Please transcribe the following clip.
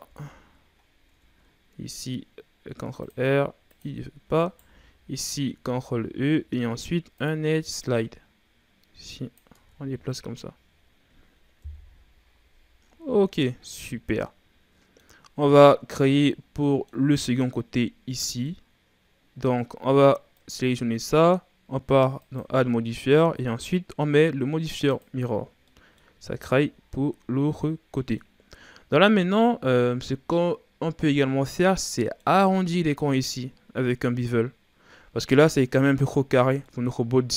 Ici, CTRL R, il ne veut pas. Ici, CTRL E, et ensuite un Edge Slide. Ici, on les place comme ça. Ok, super. On va créer pour le second côté ici. Donc, on va sélectionner ça. On part dans Add Modifier et ensuite on met le modifier Mirror. Ça crée pour l'autre côté. Donc là maintenant, ce qu'on peut également faire, c'est arrondir les coins ici avec un bevel. Parce que là, c'est quand même un peu trop carré pour notre bot